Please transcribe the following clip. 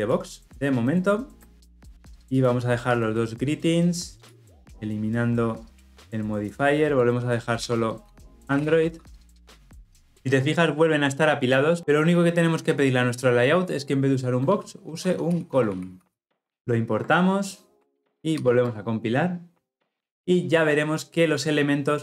box de momento. Y vamos a dejar los dos greetings, eliminando el modifier. Volvemos a dejar solo Android. Si te fijas, vuelven a estar apilados, pero lo único que tenemos que pedirle a nuestro layout es que en vez de usar un box, use un column. Lo importamos y volvemos a compilar. Y ya veremos que los elementos